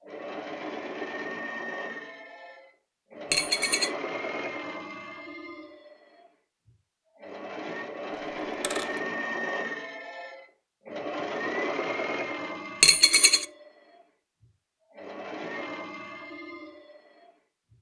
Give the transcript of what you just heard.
(no speech)